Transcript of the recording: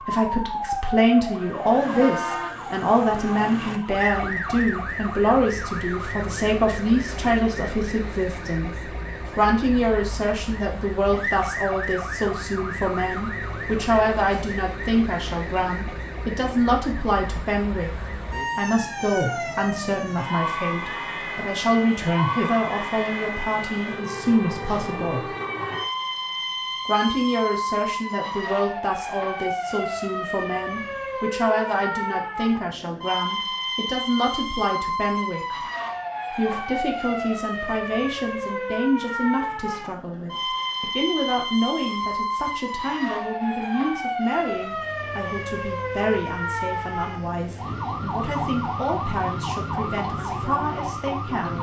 If I could explain to you all this, and all that a man can bear and do, and glories to do, for the sake of these treasures of his existence, granting your assertion that the world does all this so soon for man, which however I do not think I shall grant, it does not apply to Benwick. I must go, uncertain of my fate, but I shall return hither or follow your party as soon as possible. Granting your assertion that the world does all this so soon for man, which however I do not think I shall grant, it does not apply to Benwick. You have difficulties and privations and dangers enough to struggle with. Begin without knowing that at such a time there will be the means of marrying, I hold to be very unsafe and unwise, and what I think all parents should prevent as far as they can.